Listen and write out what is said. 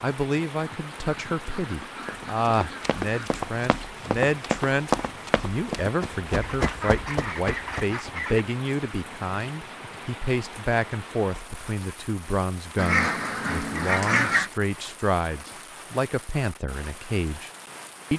I believe I could touch her pity. Ah, Ned Trent, Ned Trent, can you ever forget her frightened white face begging you to be kind? He paced back and forth between the two bronze guns with long, straight strides, like a panther in a cage.